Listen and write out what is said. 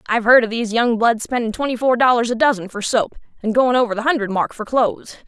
I've heard of these young bloods spending $24 a dozen for soap and going over the 100 mark for clothes.